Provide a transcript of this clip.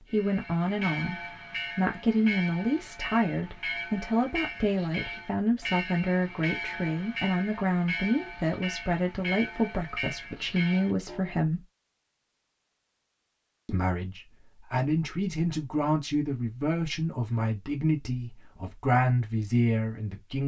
He went on and on, not getting in the least tired, until about daylight he found himself under a great tree, and on the ground beneath it was spread a delightful breakfast which he knew was for him. "Marriage, and entreat him to grant you the reversion of my dignity of Grand Vizier in the kingdom